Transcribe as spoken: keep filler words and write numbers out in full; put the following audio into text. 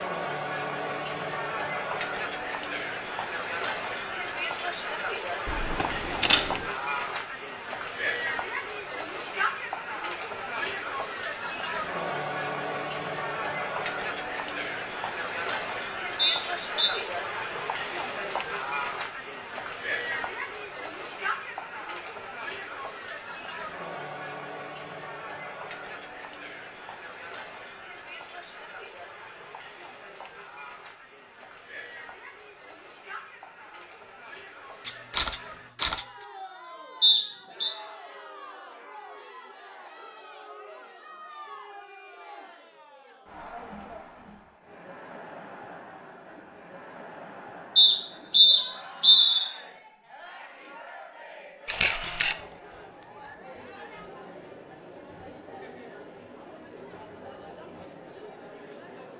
(no speech)